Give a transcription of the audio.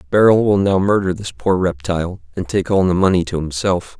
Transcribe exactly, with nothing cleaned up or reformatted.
Beryl will now murder this poor reptile and take all the money to himself.